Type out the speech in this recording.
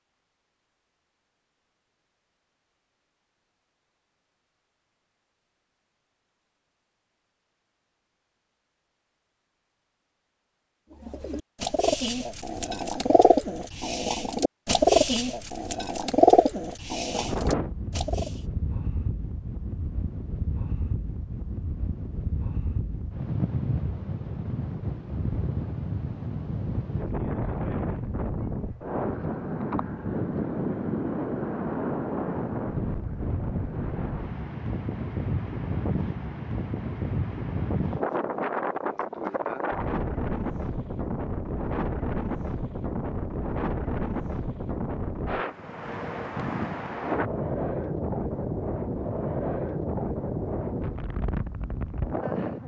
(no speech)